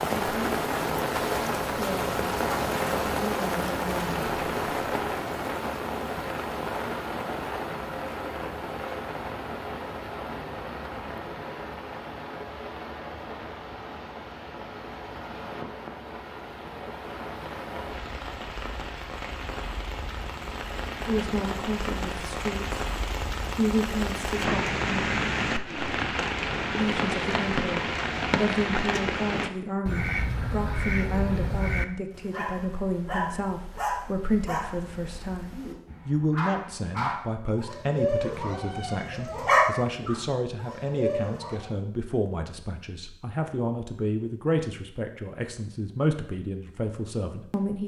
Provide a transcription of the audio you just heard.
He is now acquainted with the streets. He recounts the nations of the Emperor, of the Imperial Guards of the army, brought from the island of Elba, dictated by Napoleon himself, were printed for the first time. You will not send by post any particulars of this action, as I should be sorry to have any accounts get home before my dispatches. I have the honour to be, with the greatest respect, your Excellency's most obedient and faithful servant.